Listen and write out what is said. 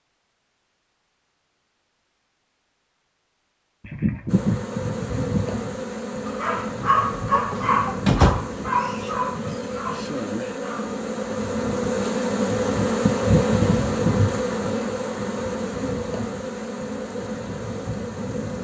So,